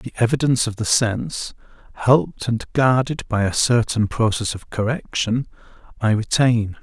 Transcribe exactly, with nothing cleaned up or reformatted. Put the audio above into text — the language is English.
the evidence of the sense, helped and guarded by a certain process of correction, I retain.